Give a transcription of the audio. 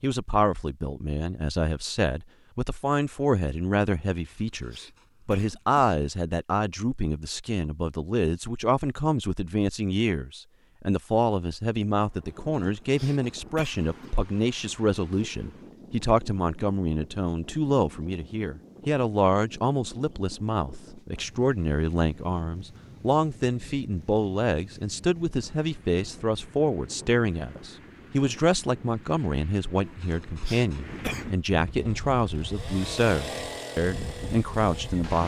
He was a powerfully built man, as I have said, with a fine forehead and rather heavy features. But his eyes had that odd drooping of the skin above the lids which often comes with advancing years, and the fall of his heavy mouth at the corners gave him an expression of pugnacious resolution. He talked to Montgomery in a tone too low for me to hear. He had a large, almost lipless mouth, extraordinary lank arms, long thin feet and bow legs, and stood with his heavy face thrust forward, staring at us. He was dressed like Montgomery and his white-haired companion, in jacket and trousers of blue serge, and crouched in the bottom.